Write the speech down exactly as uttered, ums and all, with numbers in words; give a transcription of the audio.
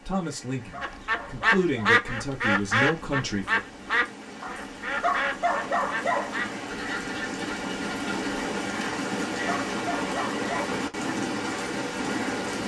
Thomas Lincoln, concluding that Kentucky was no country for